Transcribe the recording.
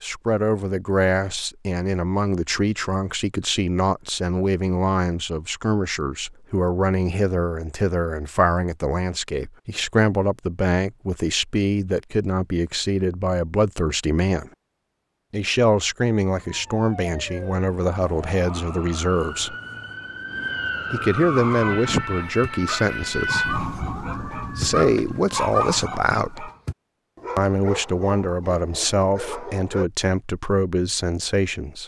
spread over the grass, and in among the tree trunks he could see knots and waving lines of skirmishers who were running hither and thither and firing at the landscape. He scrambled up the bank with a speed that could not be exceeded by a bloodthirsty man. A shell screaming like a storm banshee went over the huddled heads of the reserves. He could hear the men whisper jerky sentences. "Say, what's all this about?" Time in which to wonder about himself and to attempt to probe his sensations.